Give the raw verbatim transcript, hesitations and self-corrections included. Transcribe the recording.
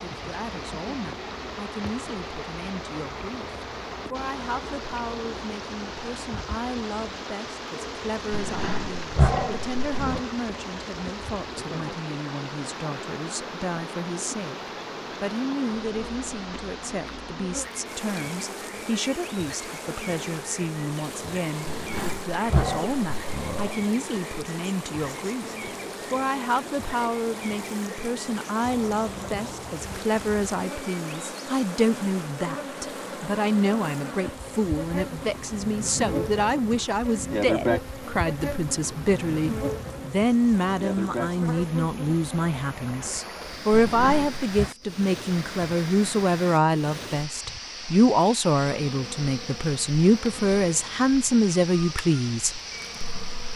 If that is all now, I can easily put an end to your grief, for I have the power of making the person I love best as clever as I please. The tender-hearted merchant had no thoughts of letting any one of his daughters die for his sake, but he knew that if he seemed to accept the beast's terms, he should at least have the pleasure of seeing them once again. If that is all now, I can easily put an end to your grief, for I have the power of making the person I love best as clever as I please. I don't know that, but I know I'm a great fool, and it vexes me so that I wish I was yeah, dead, cried the princess bitterly. Then, madam, I need not lose my happiness, for if I have the gift of making clever whosoever I love best, you also are able to make the person you prefer as handsome as ever you please.